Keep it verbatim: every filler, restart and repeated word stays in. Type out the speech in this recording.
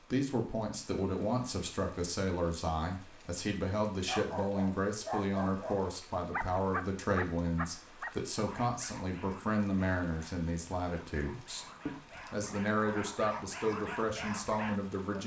These were points that would at once have struck a sailor's eye, as he beheld the ship bowling gracefully on her course by the power of the trade winds that so constantly befriend the mariners in these latitudes. As the narrator stopped to stow the fresh installment of the Virginia